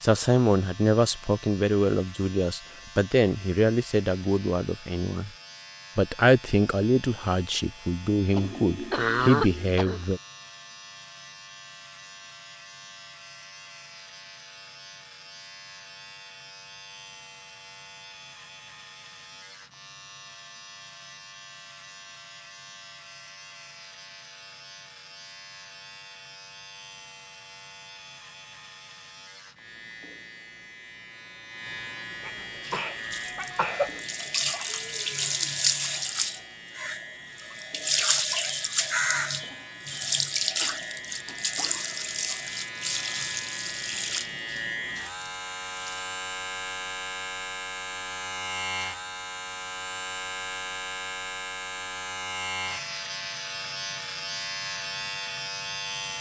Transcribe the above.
Sir Simon had never spoken very well of Julius, but then he rarely said a good word of anyone. But I think a little hardship would do him good. He behaved well.